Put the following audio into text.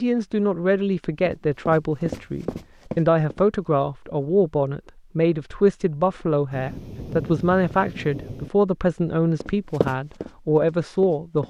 Indians do not readily forget their tribal history, and I have photographed a war bonnet made of twisted buffalo hair that was manufactured before the present owner's people had or ever saw the